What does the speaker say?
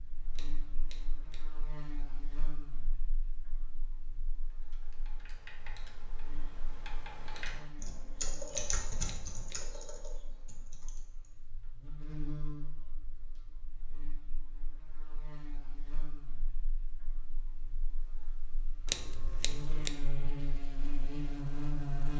(no speech)